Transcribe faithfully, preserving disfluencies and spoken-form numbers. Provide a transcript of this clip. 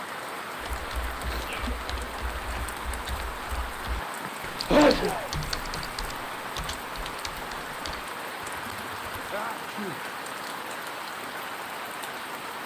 (no speech)